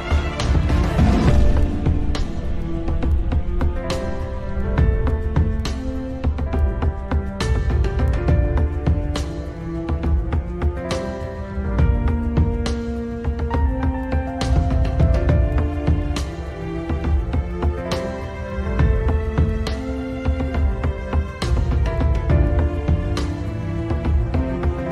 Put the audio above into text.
(no speech)